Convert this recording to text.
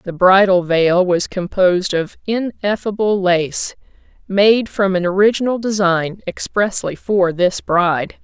The bridal veil was composed of ineffable lace, made from an original design expressly for this bride.